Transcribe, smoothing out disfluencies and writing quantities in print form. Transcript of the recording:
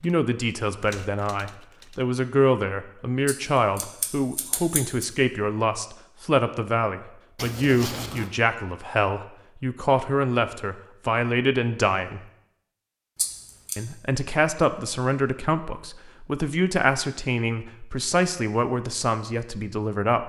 You know the details better than I. There was a girl there, a mere child, who, hoping to escape your lust, fled up the valley. But you jackal of hell, you caught her and left her, violated and dying. And to cast up the surrendered account books, with a view to ascertaining precisely what were the sums yet to be delivered up.